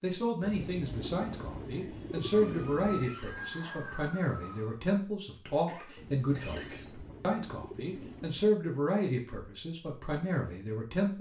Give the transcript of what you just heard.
They sold many things besides coffee, and served a variety of purposes, but primarily they were temples of talk and good fellowship. Besides coffee, and served a variety of purposes, but primarily they were temples